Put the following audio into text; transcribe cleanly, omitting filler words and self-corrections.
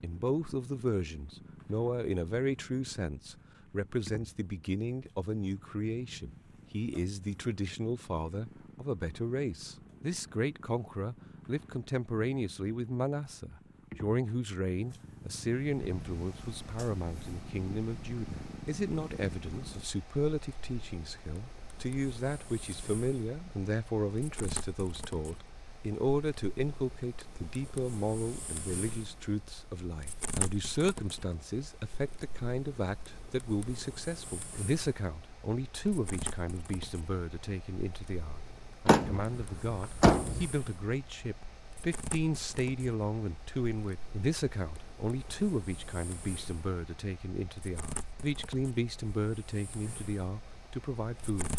In both of the versions, Noah, in a very true sense, represents the beginning of a new creation. He is the traditional father of a better race. This great conqueror lived contemporaneously with Manasseh, during whose reign Assyrian influence was paramount in the kingdom of Judah. Is it not evidence of superlative teaching skill to use that which is familiar and therefore of interest to those taught, in order to inculcate the deeper moral and religious truths of life? How do circumstances affect the kind of act that will be successful? In this account, only 2 of each kind of beast and bird are taken into the ark. At the command of the god, he built a great ship, 15 stadia long and 2 in width. In this account, only 2 of each kind of beast and bird are taken into the ark. Each clean beast and bird are taken into the ark to provide food.